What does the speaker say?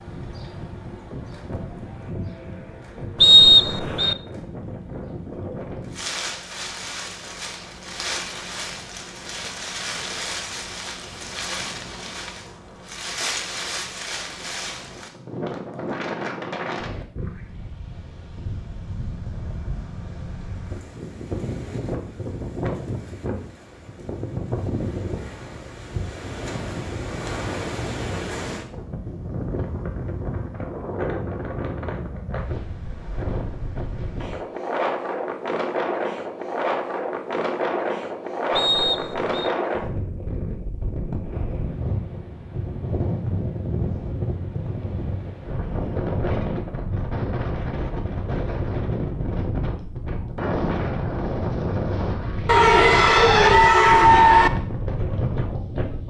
(no speech)